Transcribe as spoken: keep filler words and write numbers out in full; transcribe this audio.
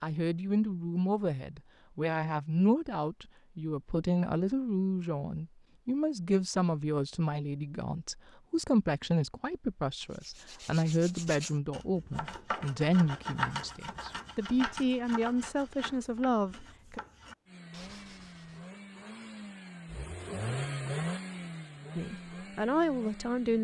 I heard you in the room overhead, where I have no doubt you were putting a little rouge on. You must give some of yours to my Lady Gaunt, whose complexion is quite preposterous, and I heard the bedroom door open, and then you came downstairs. The beauty and the unselfishness of love. And I all the time doing